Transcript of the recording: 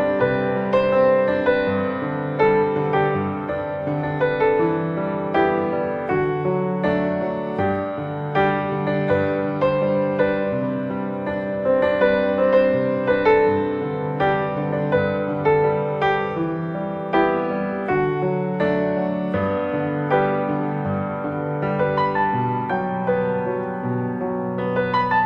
(no speech)